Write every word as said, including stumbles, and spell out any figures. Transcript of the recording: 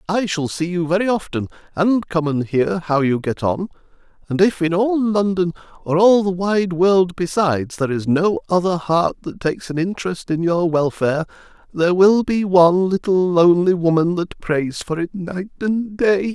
I shall see you very often, and come and hear how you get on. And if in all London, or all the wide world besides, there is no other heart that takes an interest in your welfare, there will be one little lonely woman that prays for it night and day.